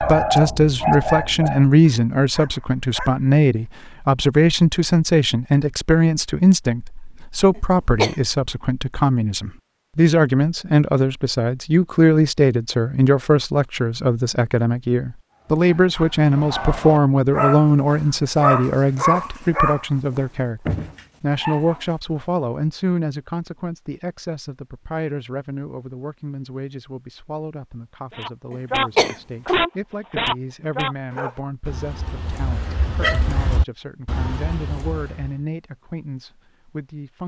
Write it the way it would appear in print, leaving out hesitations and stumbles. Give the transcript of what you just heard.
But just as reflection and reason are subsequent to spontaneity, observation to sensation, and experience to instinct, so property is subsequent to communism. These arguments, and others besides, you clearly stated, sir, in your first lectures of this academic year. The labors which animals perform, whether alone or in society, are exact reproductions of their character. National workshops will follow, and soon, as a consequence, the excess of the proprietor's revenue over the workingman's wages will be swallowed up in the coffers of the laborers of the state. If, like the bees, every man were born possessed of talent, perfect knowledge of certain kinds, and, in a word, an innate acquaintance with the